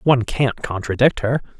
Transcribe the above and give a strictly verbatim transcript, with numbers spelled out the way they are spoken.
One can't contradict her.